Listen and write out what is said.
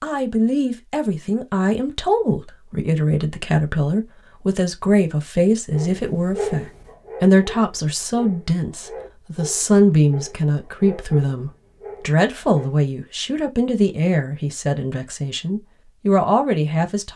I believe everything I am told, reiterated the caterpillar, with as grave a face as if it were a fact. And their tops are so dense that the sunbeams cannot creep through them. Dreadful the way you shoot up into the air, he said in vexation. You are already half as tall